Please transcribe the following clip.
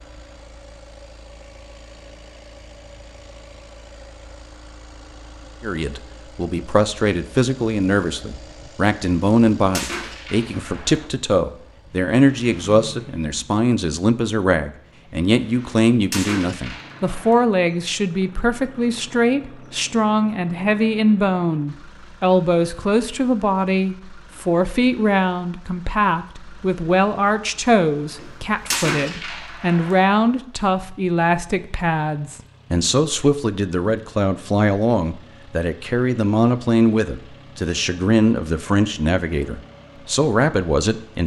Period. Will be prostrated physically and nervously, racked in bone and body, aching from tip to toe, their energy exhausted and their spines as limp as a rag, and yet you claim you can do nothing. The forelegs should be perfectly straight, strong, and heavy in bone, elbows close to the body, 4 feet round, compact, with well-arched toes, cat-footed, and round, tough, elastic pads. And so swiftly did the Red Cloud fly along that it carried the monoplane with it, to the chagrin of the French navigator. So rapid was it, in